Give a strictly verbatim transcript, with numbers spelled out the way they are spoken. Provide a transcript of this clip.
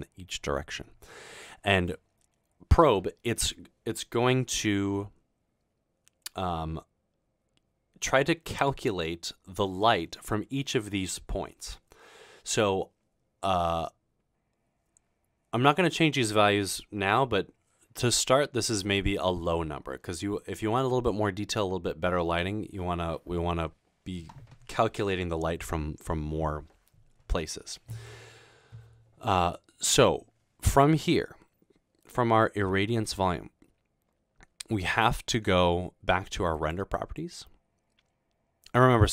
each direction. And probe, it's it's going to um, try to calculate the light from each of these points. So uh, I'm not going to change these values now, but to start, this is maybe a low number, because you, if you want a little bit more detail, a little bit better lighting, you want to we want to be calculating the light from from more places. Uh, so from here, from our irradiance volume, we have to go back to our render properties. And remember,